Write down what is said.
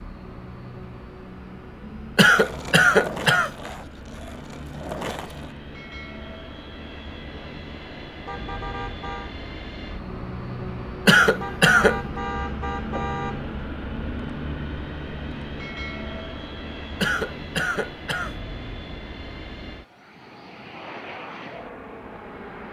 (no speech)